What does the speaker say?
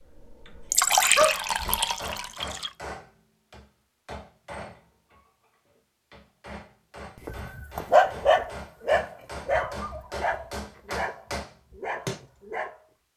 (no speech)